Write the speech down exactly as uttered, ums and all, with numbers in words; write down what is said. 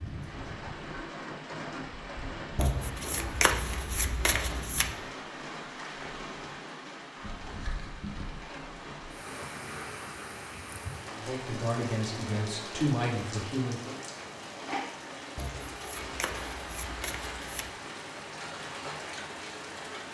The guard against against too mighty for human foot.